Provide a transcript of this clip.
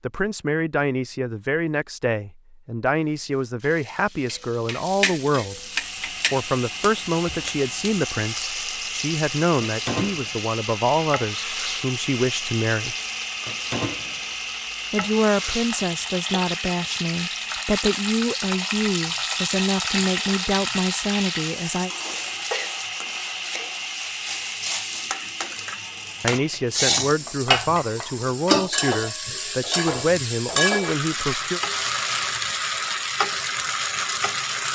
The prince married Dionysia the very next day, and Dionysia was the very happiest girl in all the world, for from the first moment that she had seen the prince, she had known that he was the one above all others whom she wished to marry. That you are a princess does not abash me, but that you are you is enough to make me doubt my sanity as Dionysia sent word through her father to her royal suitor that she would wed him only when he procured